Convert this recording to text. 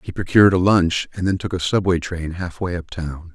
He procured a lunch and then took a subway train halfway uptown.